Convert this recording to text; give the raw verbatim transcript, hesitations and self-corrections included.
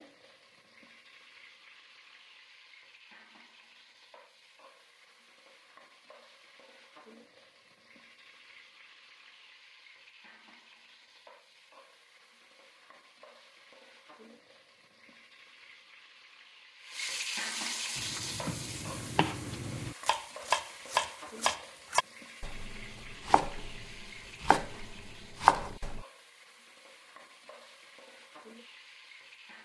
(no speech)